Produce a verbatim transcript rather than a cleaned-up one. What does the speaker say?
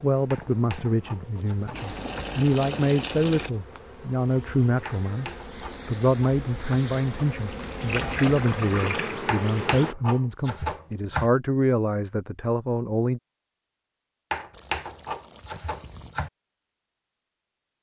"Well, but good Master Richard," resumed Matcham, "me like maids so little. Me are no true natural man, but God made and framed by intention. He brought true love into the world, to be man's hope and woman's comfort." It is hard to realize that the telephone only